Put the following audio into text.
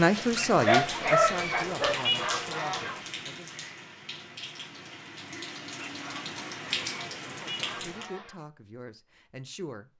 When I first saw you, I sized you up. Pretty good talk of yours, and sure,